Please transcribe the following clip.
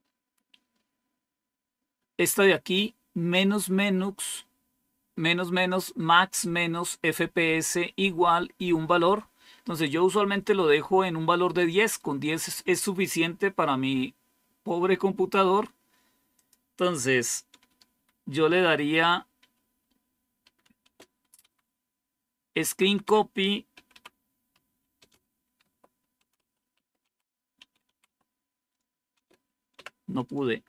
Esta de aquí, menos max menos FPS igual y un valor. Entonces yo usualmente lo dejo en un valor de 10. Con 10 es suficiente para mi pobre computador. Entonces yo le daría screen copy no pude.